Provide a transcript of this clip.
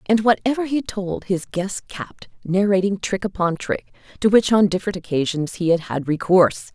And whatever he told, his guests capped, narrating trick upon trick, to which on different occasions he had had recourse.